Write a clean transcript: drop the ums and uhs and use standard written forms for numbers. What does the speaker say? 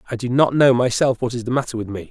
I do not know myself what is the matter with me.